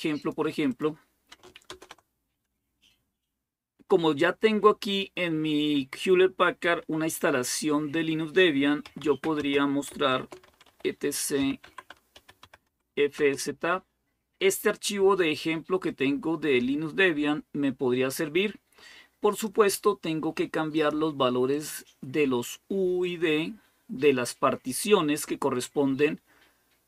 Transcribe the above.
por ejemplo, como ya tengo aquí en mi Hewlett Packard una instalación de Linux Debian, yo podría mostrar etc fstab. Este archivo de ejemplo que tengo de Linux Debian me podría servir. Por supuesto, tengo que cambiar los valores de los UID de las particiones que corresponden